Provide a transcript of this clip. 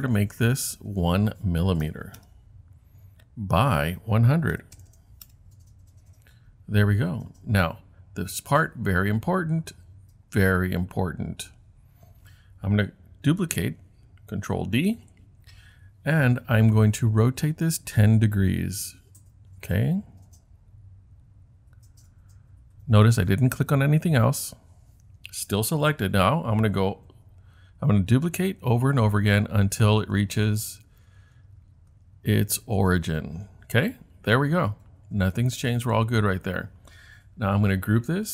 to make this 1 millimeter by 100. There we go. Now, this part, very important, very important. I'm going to duplicate, Control D, and I'm going to rotate this 10 degrees. Okay. Notice I didn't click on anything else. Still selected. Now I'm going to duplicate over and over again until it reaches its origin. Okay, there we go. Nothing's changed. We're all good right there. Now I'm going to group this.